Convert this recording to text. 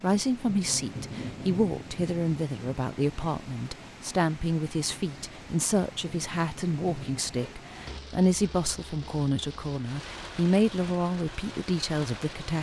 Rising from his seat, he walked hither and thither about the apartment, stamping with his feet in search of his hat and walking stick, and as he bustled from corner to corner, he made Laurent repeat the details of the catastrophe.